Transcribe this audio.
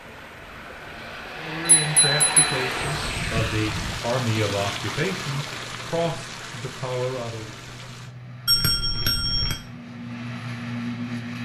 And transportation of the Army of Occupation crossed the Colorado.